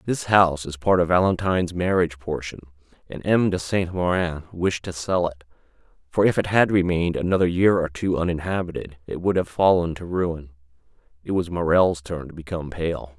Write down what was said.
This house is part of Valentine's marriage portion, and M. de Saint-Méran wished to sell it, for if it had remained another year or two uninhabited, it would have fallen to ruin. It was Morel's turn to become pale.